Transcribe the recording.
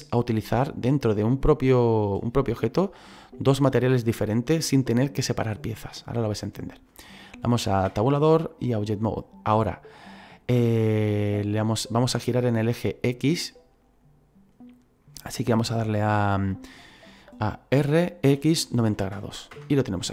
a utilizar dentro de un propio objeto dos materiales diferentes sin tener que separar piezas. Ahora lo vais a entender. Vamos a tabulador y a Object Mode. Ahora vamos a girar en el eje X. Así que vamos a darle a R, X, 90 grados. Y lo tenemos